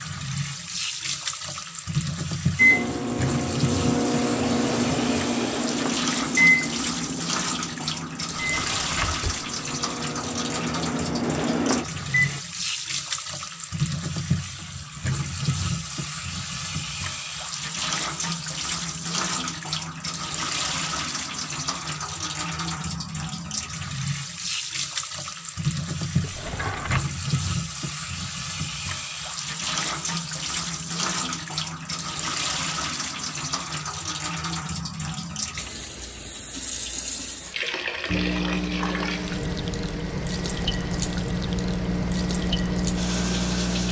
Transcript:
(no speech)